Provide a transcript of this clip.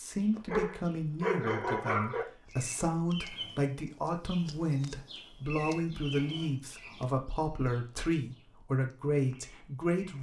seemed to be coming nearer to them, a sound like the autumn wind blowing through the leaves of a poplar tree or a great